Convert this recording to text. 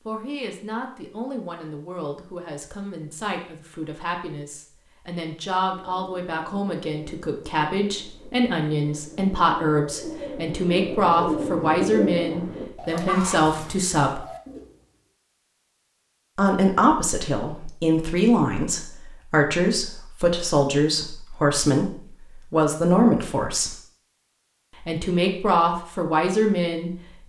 For he is not the only one in the world who has come in sight of the fruit of happiness, and then jogged all the way back home again to cook cabbage and onions and pot herbs, and to make broth for wiser men than himself to sup. On an opposite hill, in 3 lines, archers, foot soldiers, horsemen, was the Norman force. And to make broth for wiser men